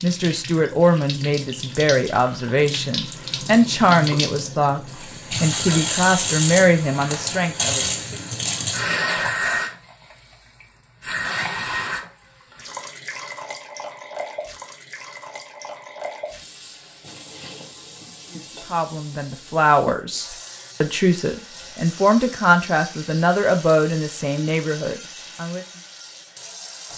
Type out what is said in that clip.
Mr. Stuart Ormond made this very observation, and charming it was thought, and Kitty Closter married him on the strength of it. Problem than the flowers, obtrusive, and formed a contrast with another abode in the same neighborhood, on which